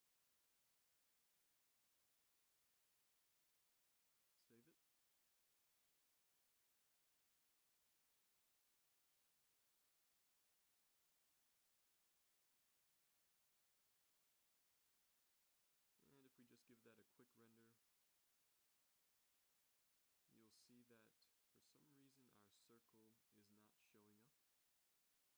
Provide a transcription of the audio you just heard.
Save it. And if we just give that a quick render, you'll see that for some reason our circle is not showing up.